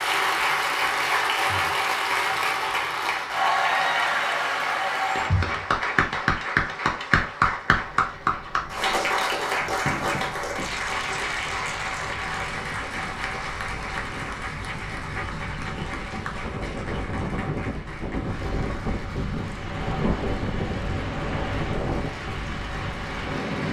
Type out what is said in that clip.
(no speech)